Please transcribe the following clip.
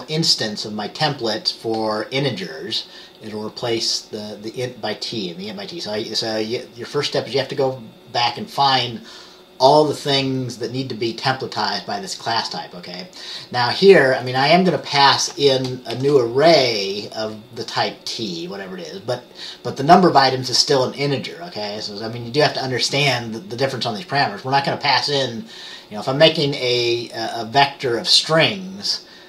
instance of my template for integers. It'll replace the int by t and the int by t. So your first step is you have to go back and find all the things that need to be templatized by this class type, okay? Now here, I mean, I am going to pass in a new array of the type t, whatever it is, but the number of items is still an integer, okay? So, I mean, you do have to understand the difference on these parameters. We're not going to pass in, you know, if I'm making a vector of strings,